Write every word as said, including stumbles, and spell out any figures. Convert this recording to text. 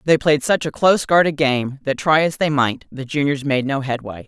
They played such a close-guarded game that try as they might, the juniors made no headway.